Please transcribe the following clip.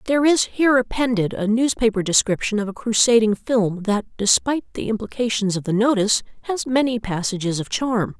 There is here appended a newspaper description of a crusading film that, despite the implications of the notice, has many passages of charm.